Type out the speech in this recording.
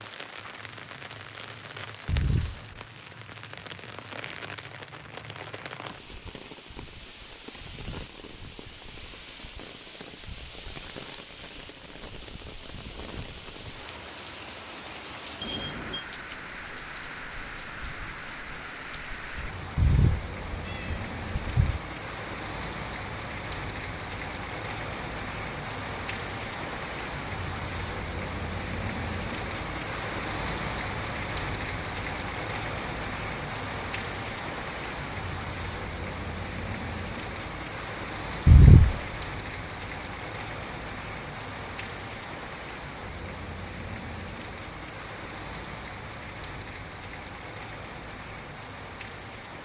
(no speech)